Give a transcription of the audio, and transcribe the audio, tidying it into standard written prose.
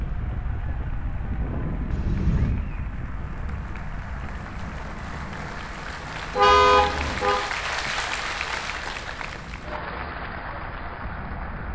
(no speech)